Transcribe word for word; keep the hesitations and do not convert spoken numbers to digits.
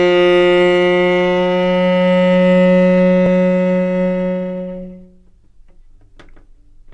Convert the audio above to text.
(no speech)